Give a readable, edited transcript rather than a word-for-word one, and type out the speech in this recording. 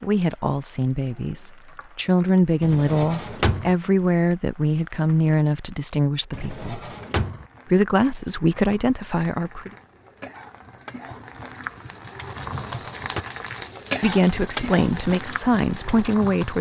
We had all seen babies, children big and little, everywhere that we had come near enough to distinguish the people. Through the glasses, we could identify our pretty... Began to explain, to make signs pointing away toward